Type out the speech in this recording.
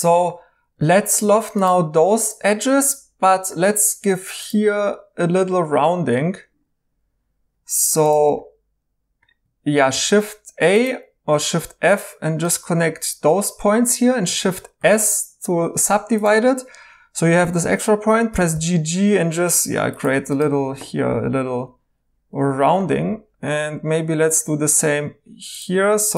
So let's loft now those edges, but let's give here a little rounding. So yeah, Shift A or Shift F and just connect those points here, and Shift S to subdivide it. So you have this extra point, press GG and just, yeah, create a little here, a little rounding. And maybe let's do the same here. So